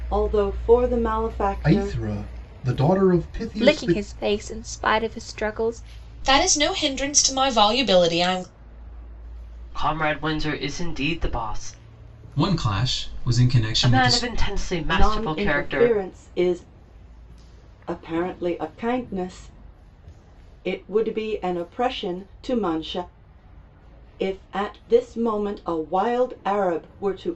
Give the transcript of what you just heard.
although for the malefactor... Aethra, the daughter of Pythias... Licking his face in spite of his struggles. That is no hindrance to my volubility, Comrade Windsor is indeed the boss. One clash was in connection with... A man of intensely masterful character. Non-interference is apparently a kindness. It would be an oppression to Mancha if at this moment a wild Arab were to